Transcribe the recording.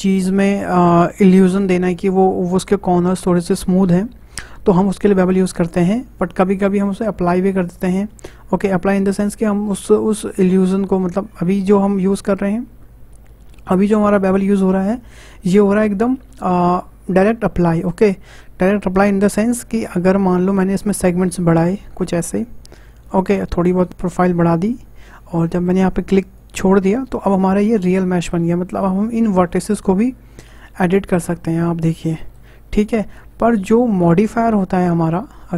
चीज़ में इल्यूजन देना है कि वो उसके कॉर्नर्स थोड़े से स्मूथ हैं, तो हम उसके लिए बेवल यूज़ करते हैं। बट कभी कभी हम उसे अप्लाई भी कर देते हैं। Okay, apply in the sense कि हम उस इल्यूजन को, मतलब अभी जो हम यूज़ कर रहे हैं, अभी जो हमारा बेवल यूज़ हो रहा है, ये हो रहा है एकदम direct apply. Okay, direct apply in the sense कि अगर मान लो मैंने इसमें सेगमेंट्स बढ़ाए कुछ ऐसे, ओके, थोड़ी बहुत प्रोफाइल बढ़ा दी, और जब मैंने यहाँ पे क्लिक छोड़ दिया तो अब हमारा ये रियल मैश बन गया। मतलब अब हम इन वर्टिसेस को भी एडिट कर सकते हैं, आप देखिए, ठीक है। पर जो मॉडिफायर होता है हमारा,